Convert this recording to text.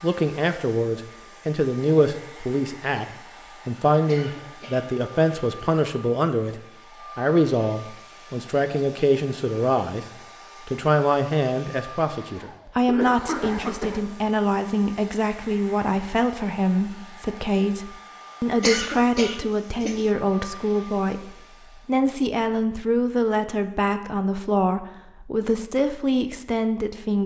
Looking afterwards into the newest Police Act, and finding that the offense was punishable under it, I resolved, when striking occasions should arise, to try my hand as prosecutor. I am not interested in analyzing exactly what I felt for him, said Kate. A discredit to a 10-year-old schoolboy. Nancy Ellen threw the letter back on the floor with a stiffly extended finger.